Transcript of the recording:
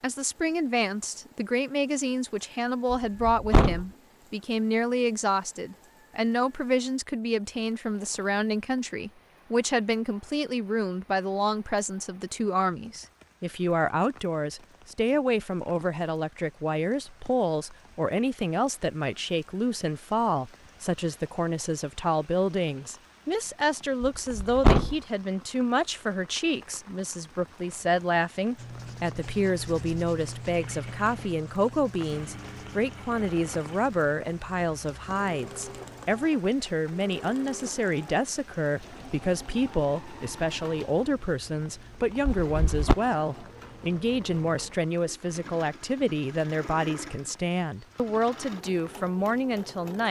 As the spring advanced, the great magazines which Hannibal had brought with him became nearly exhausted, and no provisions could be obtained from the surrounding country, which had been completely ruined by the long presence of the two armies. If you are outdoors, stay away from overhead electric wires, poles, or anything else that might shake loose and fall, such as the cornices of tall buildings. Miss Esther looks as though the heat had been too much for her cheeks, Mrs. Brookley said, laughing. At the piers will be noticed bags of coffee and cocoa beans, great quantities of rubber, and piles of hides. Every winter, many unnecessary deaths occur because people, especially older persons, but younger ones as well, engage in more strenuous physical activity than their bodies can stand. The world to do from morning until night.